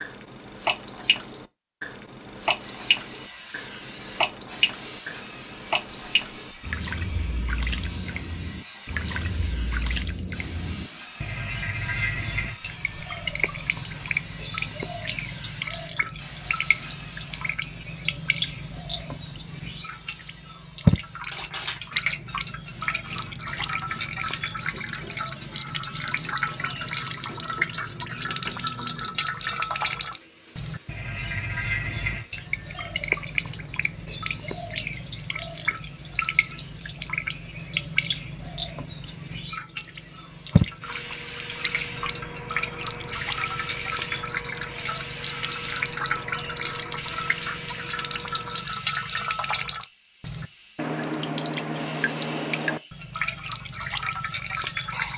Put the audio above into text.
(no speech)